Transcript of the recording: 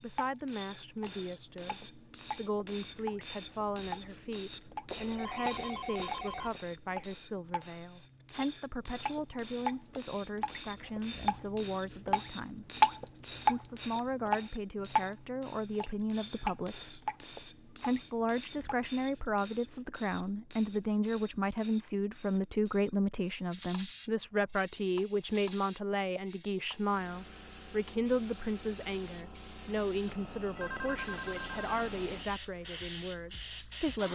Beside the mast Medea stood. The golden fleece had fallen at her feet, and her head and face were covered by her silver veil. Hence the perpetual turbulence, disorders, factions, and civil wars of those times. Hence the small regard paid to a character or the opinion of the public. Hence the large discretionary prerogatives of the crown, and the danger which might have ensued from the too great limitation of them. This repartee, which made Montalais and De Guiche smile, rekindled the prince's anger, no inconsiderable portion of which had already evaporated in words.